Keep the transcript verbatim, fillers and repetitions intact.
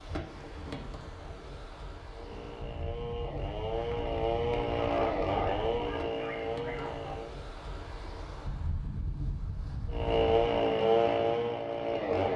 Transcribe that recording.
(no speech)